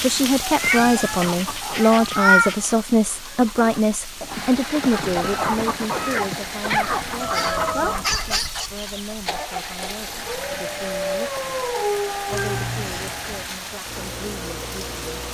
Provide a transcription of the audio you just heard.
for she had kept her eyes upon me, large eyes of a softness, a brightness, and a dignity which made me feel as if I might for every moment like I was between my lips, although the tear was still in black and